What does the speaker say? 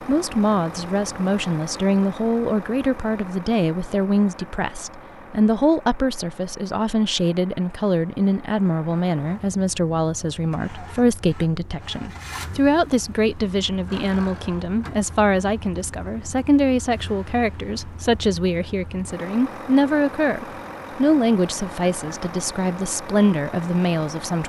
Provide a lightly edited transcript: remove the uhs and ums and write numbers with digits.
Most moths rest motionless during the whole or greater part of the day with their wings depressed, and the whole upper surface is often shaded and colored in an admirable manner, as Mr. Wallace has remarked, for escaping detection. Throughout this great division of the animal kingdom, as far as I can discover, secondary sexual characters, such as we are here considering, never occur. No language suffices to describe the splendor of the males of some